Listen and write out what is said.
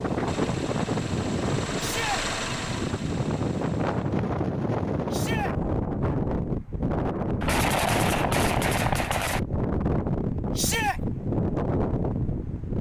(no speech)